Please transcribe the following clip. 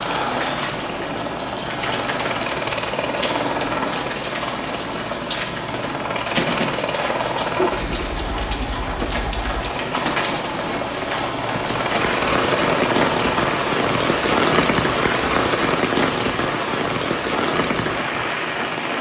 (no speech)